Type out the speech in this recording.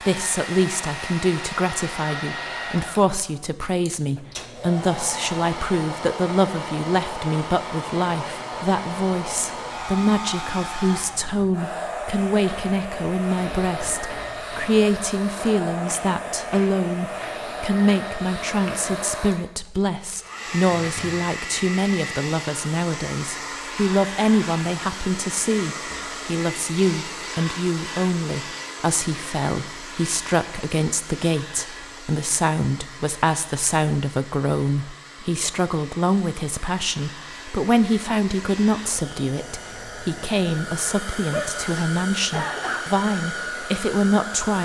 This at least I can do to gratify you, and force you to praise me, and thus shall I prove that the love of you left me but with life. That voice, the magic of whose tone can wake an echo in my breast, creating feelings that, alone, can make my tranced spirit blessed. Nor is he like too many of the lovers nowadays, who love anyone they happen to see. He loves you, and you only. As he fell, he struck against the gate, and the sound was as the sound of a groan. He struggled long with his passion, but when he found he could not subdue it, he came a suppliant to her mansion. Vine, if it were not twine,